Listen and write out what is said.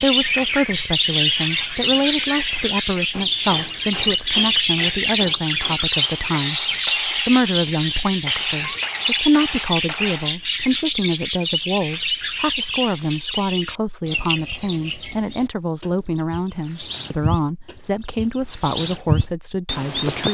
There were still further speculations that related less to the apparition itself than to its connection with the other grand topic of the time, the murder of young Poindexter. It cannot be called agreeable, consisting as it does of wolves, half a score of them squatting closely upon the plain, and at intervals loping around him. Further on, Zeb came to a spot where the horse had stood tied to a tree.